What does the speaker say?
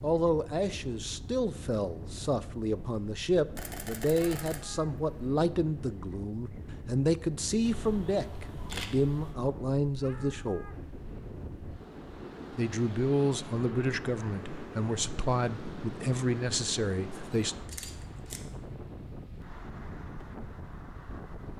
Although ashes still fell softly upon the ship, the day had somewhat lightened the gloom, and they could see from deck the dim outlines of the shore. They drew bills on the British government and were supplied with every necessary.